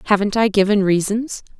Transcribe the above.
Haven't I given reasons?